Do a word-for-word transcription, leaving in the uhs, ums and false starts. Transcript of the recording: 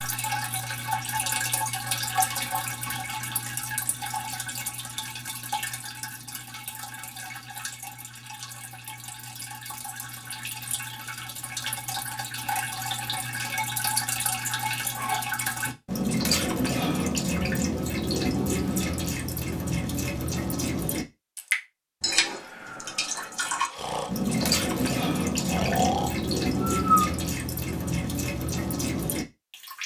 (no speech)